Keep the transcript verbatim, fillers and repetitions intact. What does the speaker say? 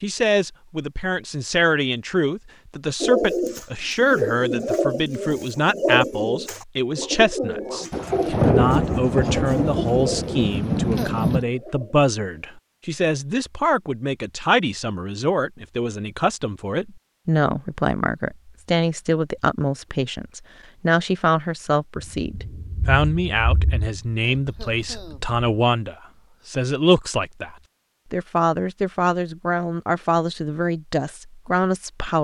She says, with apparent sincerity and truth, that the serpent assured her that the forbidden fruit was not apples, it was chestnuts. Cannot overturn the whole scheme to accommodate the buzzard. She says this park would make a tidy summer resort if there was any custom for it. No, replied Margaret, standing still with the utmost patience. Now she found herself perceived. Found me out and has named the place Tonawanda. Says it looks like that. Their fathers, their fathers ground our fathers to the very dust, ground us powder.